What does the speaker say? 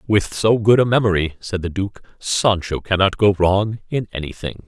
"With so good a memory," said the Duke, "Sancho cannot go wrong in anything."